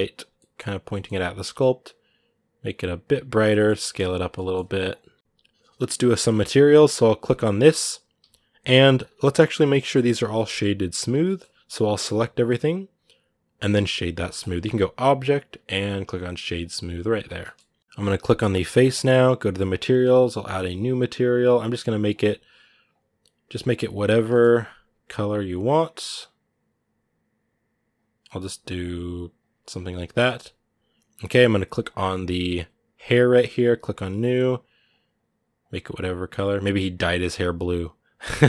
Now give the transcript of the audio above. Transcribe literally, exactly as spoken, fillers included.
It kind of pointing it at the sculpt. Make it a bit brighter, scale it up a little bit. Let's do some materials, so I'll click on this. And let's actually make sure these are all shaded smooth. So I'll select everything and then shade that smooth. You can go Object and click on Shade Smooth right there. I'm going to click on the face now, go to the materials. I'll add a new material. I'm just going to make it, just make it whatever color you want. I'll just do something like that. Okay, I'm going to click on the hair right here, click on New, make it whatever color. Maybe he dyed his hair blue.